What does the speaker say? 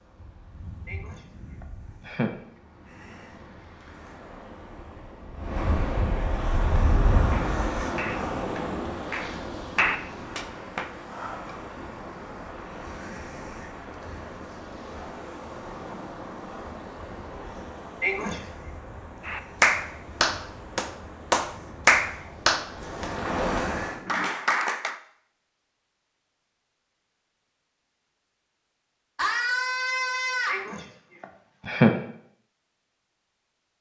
(no speech)